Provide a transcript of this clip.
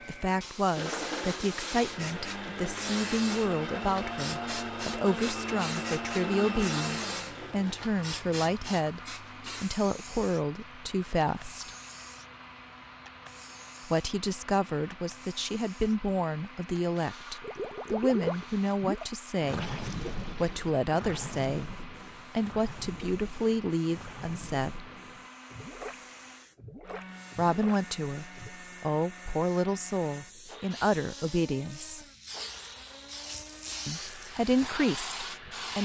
The fact was that the excitement of the seething world about her had overstrung her trivial being and turned her light head until it whirled too fast. What he discovered was that she had been born of the elect, the women who know what to say, what to let others say, and what to beautifully leave unsaid. Robin went to her, oh, poor little soul, in utter obedience. Had increased, and